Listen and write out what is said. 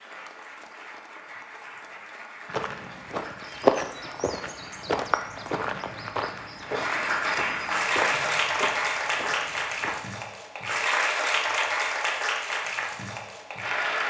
(no speech)